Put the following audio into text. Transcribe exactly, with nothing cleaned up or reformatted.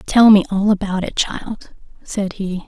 "Tell me all about it, child," said he.